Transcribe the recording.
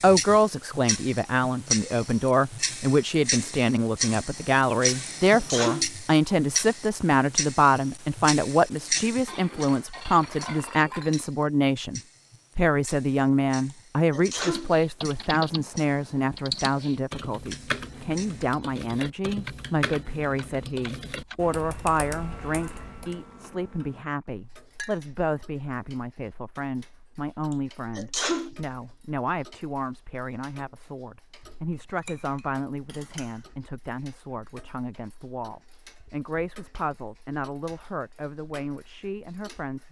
"Oh, girls," exclaimed Eva Allen from the open door, in which she had been standing looking up at the gallery. "Therefore, I intend to sift this matter to the bottom and find out what mischievous influence prompted this act of insubordination." "Perry," said the young man, "I have reached this place through 1,000 snares and after 1,000 difficulties. Can you doubt my energy?" "My good Perry," said he, "order a fire, drink, eat, sleep, and be happy. Let us both be happy, my faithful friend, my only friend. No, I have 2 arms, Perry, and I have a sword." And he struck his arm violently with his hand and took down his sword, which hung against the wall. And Grace was puzzled and not a little hurt over the way in which she and her friends